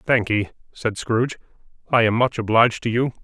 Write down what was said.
"Thank'ee," said Scrooge. "I am much obliged to you.